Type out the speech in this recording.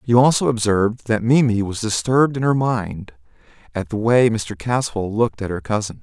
You also observed that Mimi was disturbed in her mind at the way Mr. Caswell looked at her cousin.